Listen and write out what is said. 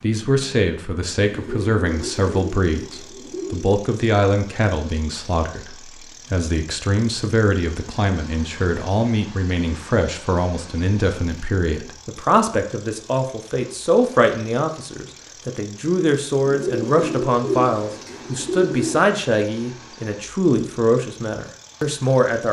These were saved for the sake of preserving several breeds, the bulk of the island cattle being slaughtered, as the extreme severity of the climate ensured all meat remaining fresh for almost an indefinite period. The prospect of this awful fate so frightened the officers that they drew their swords and rushed upon Files, who stood beside Shaggy in a truly ferocious manner. Curse more at the